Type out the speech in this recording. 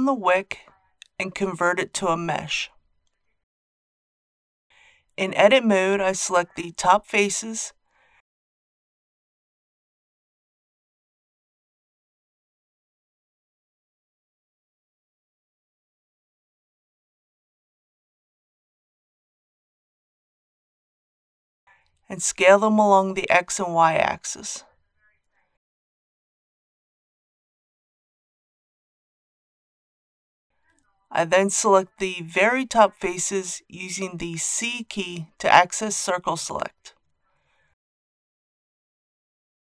the wick and convert it to a mesh. In edit mode, I select the top faces and scale them along the X and Y axis. I then select the very top faces using the C key to access Circle Select.